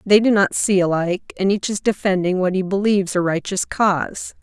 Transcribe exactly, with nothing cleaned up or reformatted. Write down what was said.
They do not see alike, and each is defending what he believes a righteous cause.